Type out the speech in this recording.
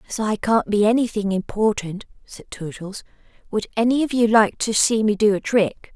"As I can't be anything important," said Tootles, "would any of you like to see me do a trick?"